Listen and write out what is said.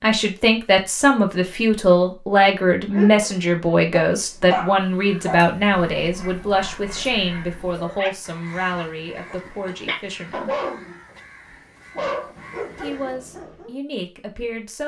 I should think that some of the futile, laggard messenger boy ghosts that one reads about nowadays would blush with shame before the wholesome raillery of the porgy fisherman. He was unique, appeared so